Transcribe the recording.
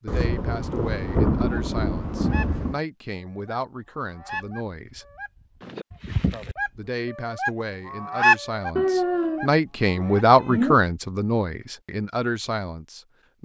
The day passed away in utter silence. Night came without recurrence of the noise. The day passed away in utter silence. Night came without recurrence of the noise. In utter silence.